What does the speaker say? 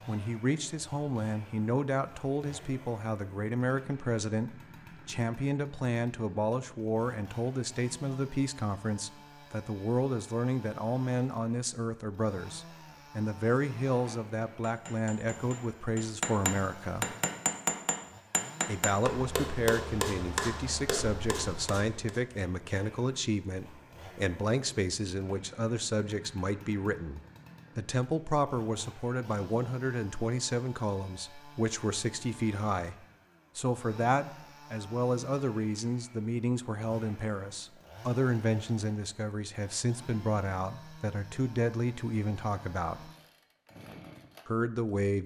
When he reached his homeland, he no doubt told his people how the great American president championed a plan to abolish war and told the statesmen of the peace conference that the world is learning that all men on this earth are brothers, and the very hills of that black land echoed with praises for America. A ballot was prepared containing 56 subjects of scientific and mechanical achievement and blank spaces in which other subjects might be written. The temple proper was supported by 127 columns, which were 60 feet high. So for that, as well as other reasons, the meetings were held in Paris. Other inventions and discoveries have since been brought out that are too deadly to even talk about. Heard the wave.